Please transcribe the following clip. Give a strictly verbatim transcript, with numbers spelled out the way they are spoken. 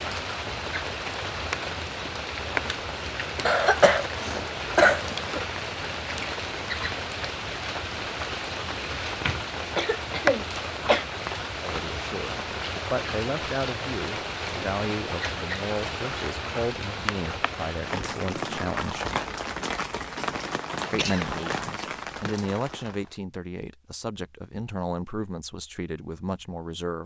But they left out of view the value of the moral forces called into being by their insolent challenge. Great many delusions. And in the election of eighteen thirty-eight, the subject of internal improvements was treated with much more reserve.